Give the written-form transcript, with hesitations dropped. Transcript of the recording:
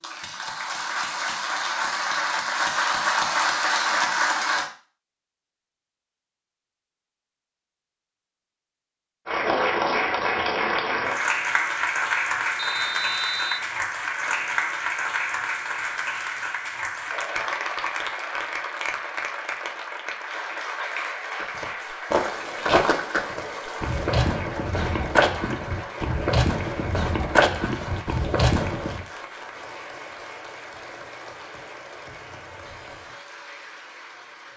(no speech)